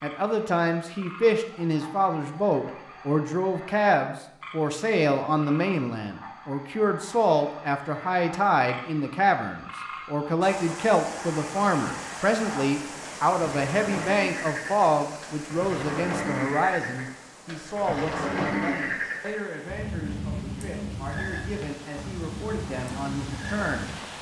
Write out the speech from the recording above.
At other times he fished in his father's boat, or drove calves for sale on the mainland, or cured salt after high tide in the caverns, or collected kelp for the farmers. Presently, out of a heavy bank of fog which rose against the horizon, he saw what seemed land. Later adventures of the trip are here given as he reported them on his return.